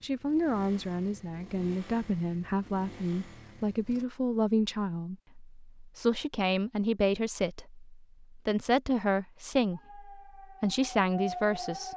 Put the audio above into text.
She flung her arms round his neck and looked up at him, half laughing, like a beautiful, loving child. So she came, and he bade her sit, then said to her, "Sing," and she sang these verses.